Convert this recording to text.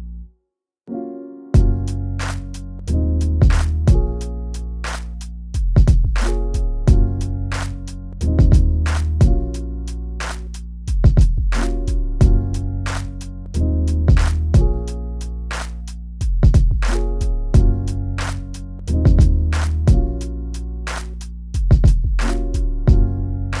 (no speech)